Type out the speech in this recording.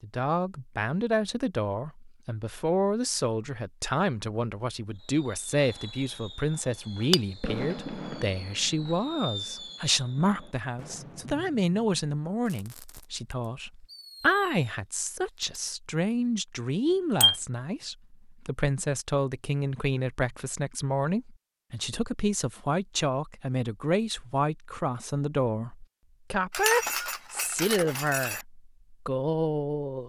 The dog bounded out of the door, and before the soldier had time to wonder what he would do or say if the beautiful princess really appeared, there she was. I shall mark the house so that I may know it in the morning, she thought. I had such a strange dream last night, the princess told the king and queen at breakfast next morning, and she took a piece of white chalk and made a great white cross on the door. Copper, silver, gold.